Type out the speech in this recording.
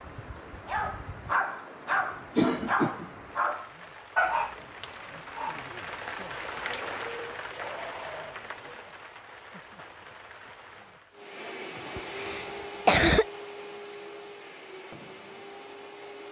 (no speech)